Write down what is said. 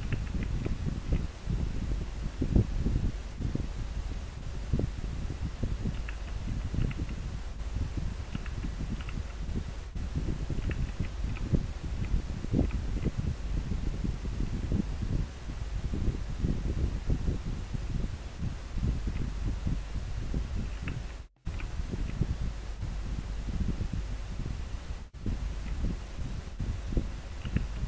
(no speech)